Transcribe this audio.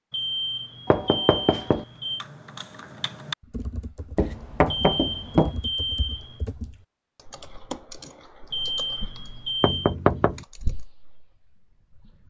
(no speech)